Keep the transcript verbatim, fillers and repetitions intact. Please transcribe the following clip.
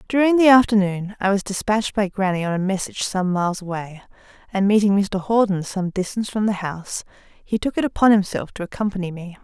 During the afternoon, I was dispatched by Granny on a message some miles away, and meeting Mister Hawdon some distance from the house, he took it upon himself to accompany me.